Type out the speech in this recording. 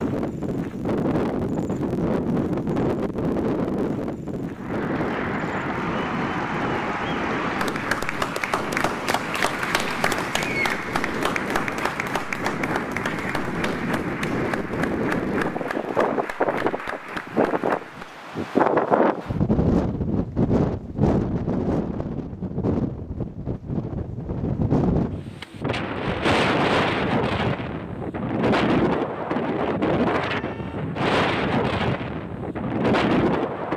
(no speech)